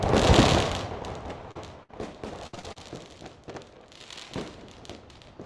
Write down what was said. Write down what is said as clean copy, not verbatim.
(no speech)